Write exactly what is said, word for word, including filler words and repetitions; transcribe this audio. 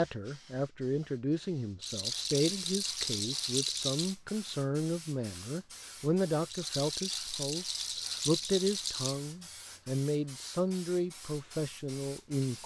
latter, after introducing himself, stated his case with some concern of manner, when the doctor felt his pulse, looked at his tongue, and made sundry professional inquiries.